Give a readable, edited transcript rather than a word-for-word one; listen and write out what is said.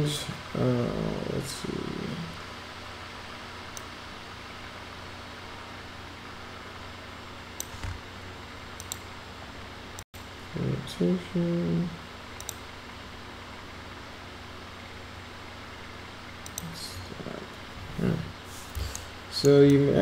Let's see. Rotation. So you